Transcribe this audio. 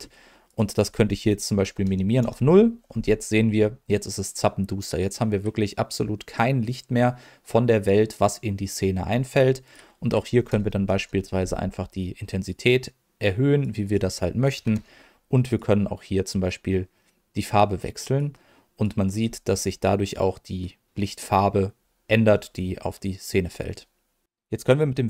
gibt. Und das könnte ich hier jetzt zum Beispiel minimieren auf 0. Und jetzt sehen wir, jetzt ist es zappenduster. Jetzt haben wir wirklich absolut kein Licht mehr von der Welt, was in die Szene einfällt. Und auch hier können wir dann beispielsweise einfach die Intensität erhöhen, wie wir das halt möchten. Und wir können auch hier zum Beispiel die Farbe wechseln. Und man sieht, dass sich dadurch auch die Lichtfarbe ändert, die auf die Szene fällt. Jetzt können wir mit dem